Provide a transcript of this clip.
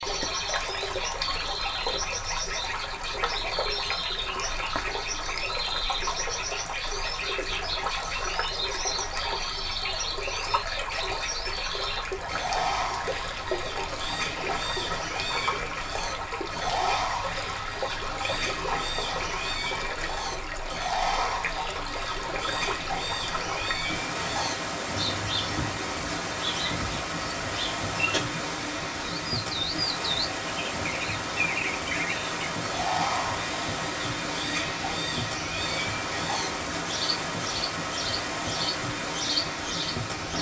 (no speech)